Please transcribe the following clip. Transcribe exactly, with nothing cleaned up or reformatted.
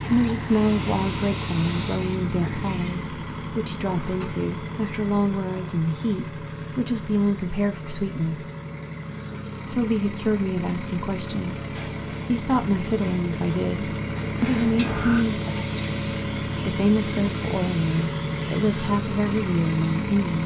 And there's a small log break farm growing in damp hollows, which you drop into after long rides in the heat, which is beyond compare for sweetness. Toby had cured me of asking questions. He stopped my fiddling if I did. But in eighteen South Street, the famous silk oil mill that lived half of every year among England's